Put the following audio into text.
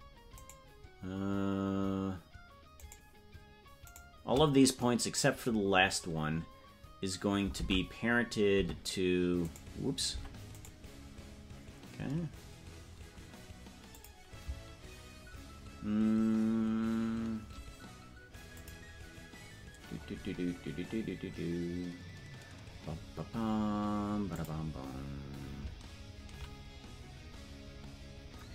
All of these points, except for the last one, is going to be parented to... Whoops. Okay.